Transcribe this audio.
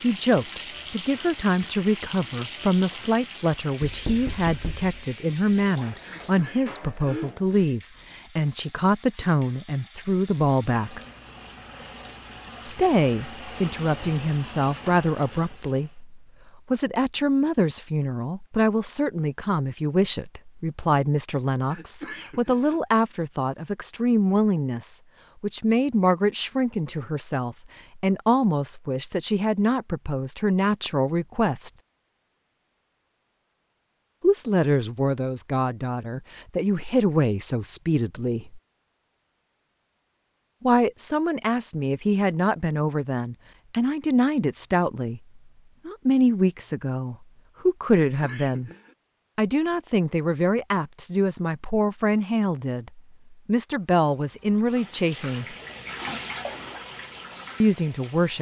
He joked to give her time to recover from the slight flutter which he had detected in her manner on his proposal to leave, and she caught the tone and threw the ball back. "Stay," interrupting himself rather abruptly. "Was it at your mother's funeral? But I will certainly come if you wish it," replied Mr. Lennox, with a little afterthought of extreme willingness, which made Margaret shrink into herself, and almost wish that she had not proposed her natural request. "Whose letters were those, goddaughter, that you hid away so speedily?" "Why, someone asked me if he had not been over then, and I denied it stoutly. Not many weeks ago. Who could it have been? I do not think they were very apt to do as my poor friend Hale did." Mr. Bell was inwardly chafing, refusing to worship